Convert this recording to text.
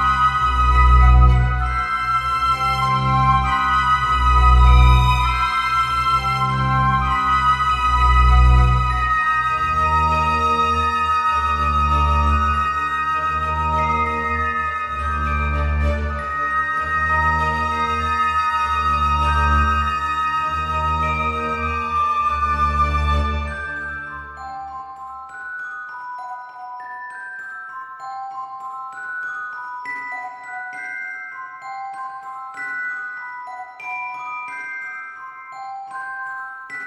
(no speech)